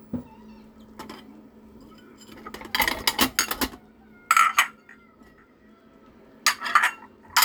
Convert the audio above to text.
(no speech)